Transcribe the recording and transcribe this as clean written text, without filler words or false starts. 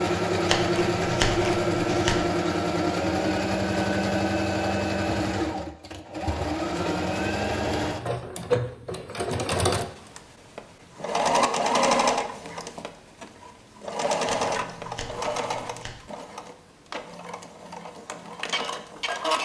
(no speech)